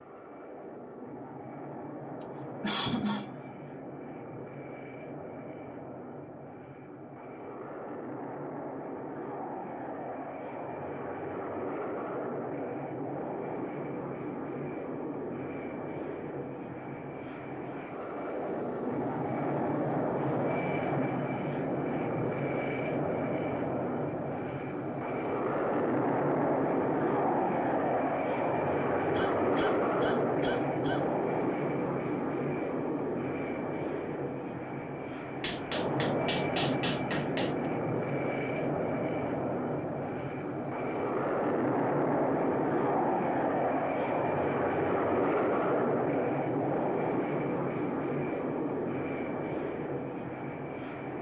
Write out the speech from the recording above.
(no speech)